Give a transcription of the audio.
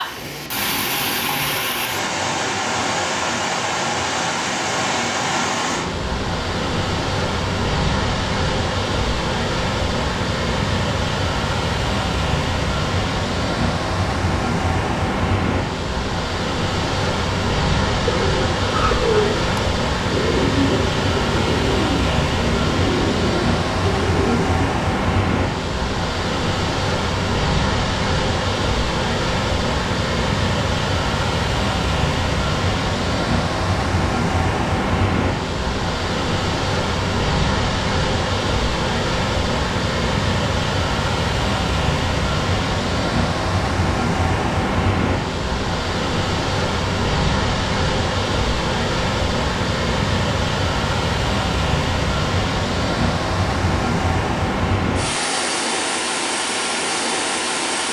(no speech)